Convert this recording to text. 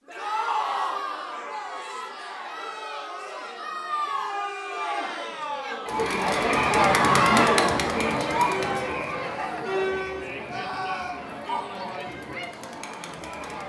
(no speech)